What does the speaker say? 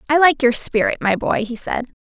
"I like your spirit, my boy," he said.